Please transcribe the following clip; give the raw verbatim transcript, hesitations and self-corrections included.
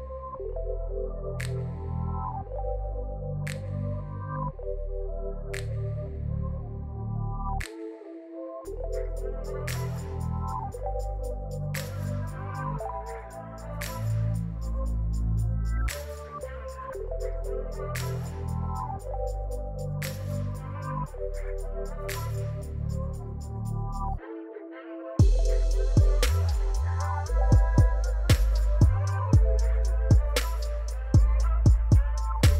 (no speech)